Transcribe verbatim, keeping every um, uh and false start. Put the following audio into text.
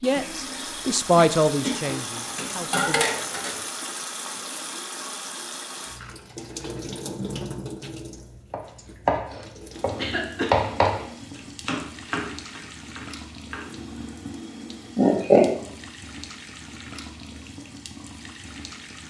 Yet, despite all these changes, the house has been... Okay.